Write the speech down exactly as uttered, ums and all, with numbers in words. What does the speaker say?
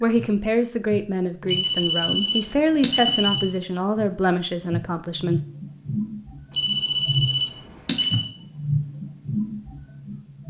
Where he compares the great men of Greece and Rome, he fairly sets in opposition all their blemishes and accomplishments.